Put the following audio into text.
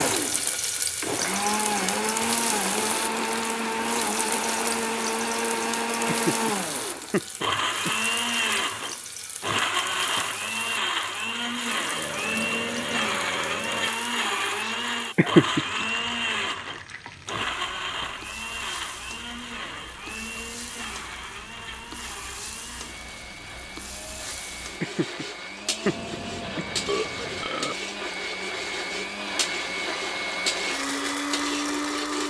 (no speech)